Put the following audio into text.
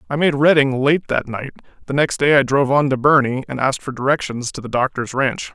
I made Redding late that night. The next day I drove on to Boerne and asked for directions to the doctor's ranch.